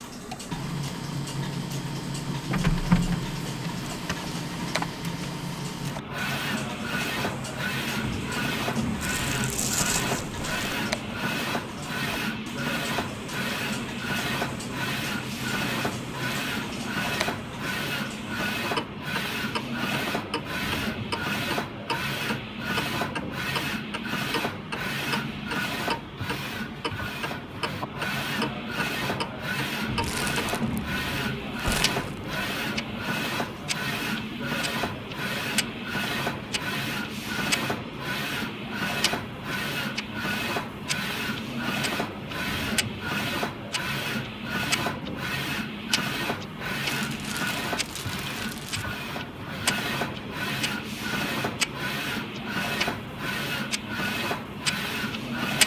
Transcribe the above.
(no speech)